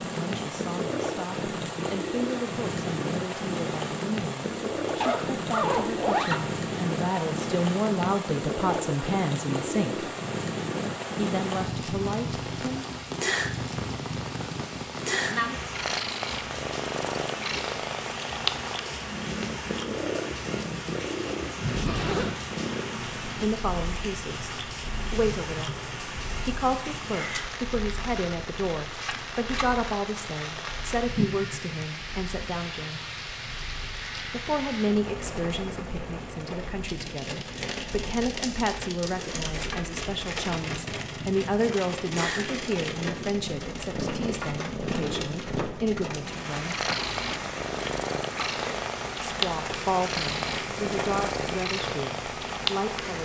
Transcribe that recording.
When she saw them stop and finger the books on the middle table by the window, she crept back to her kitchen and rattled still more loudly the pots and pans in the sink. He then left a polite in the following cases. Wait over there. He called to a clerk who put his head in at the door, but he got up all the same, said a few words to him, and sat down again. The four had many excursions and picnics into the country together, but Kenneth and Patsy were recognized as especial chums, and the other girls did not interfere in their friendship except to tease them, occasionally, in a good-natured way. Squaw, bald-headed, with a dark, reddish beard, light-colored